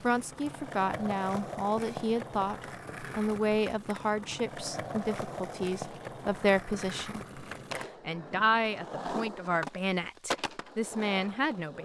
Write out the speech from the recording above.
Vronsky forgot now all that he had thought on the way of the hardships and difficulties of their position. And die at the point of our bayonet. This man had no bayonet.